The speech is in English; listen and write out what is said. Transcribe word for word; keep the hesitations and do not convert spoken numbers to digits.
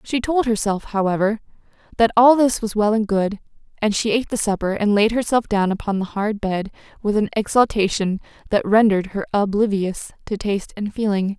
She told herself, however, that all this was well and good, and she ate the supper and laid herself down upon the hard bed with an exaltation that rendered her oblivious to taste and feeling,